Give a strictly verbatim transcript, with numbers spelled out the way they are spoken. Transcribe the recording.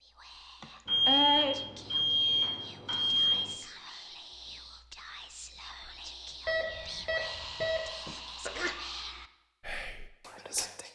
Beware. Uh, to kill you. You will die slowly. You will die slowly. To kill you. Beware. Death is coming. Hey, why does it take